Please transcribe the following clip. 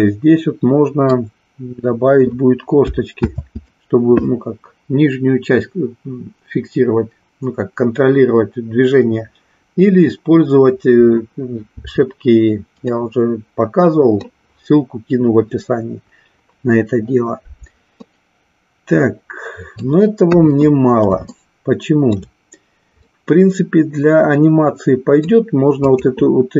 Здесь вот можно добавить будет косточки, чтобы, ну, как нижнюю часть фиксировать, ну, как контролировать движение. Или использовать все-таки, я уже показывал, ссылку кину в описании на это дело. Так, но этого мне мало. Почему? В принципе, для анимации пойдет, можно вот